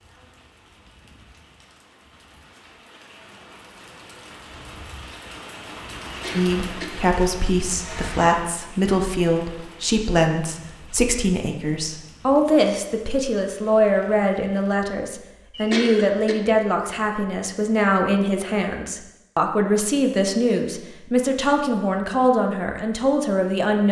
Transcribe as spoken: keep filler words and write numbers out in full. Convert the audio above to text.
three. Capel's Piece, The Flats, Middlefield, Sheeplands, sixteen acres. All this the pitiless lawyer read in the letters, and knew that Lady Dedlock's happiness was now in his hands. Dedlock would receive this news. Mister Tulkinghorn called on her and told her of the unknown